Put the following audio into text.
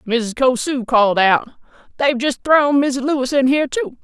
Mrs. Kosu called out. "They've just thrown Mrs. Lewis in here, too."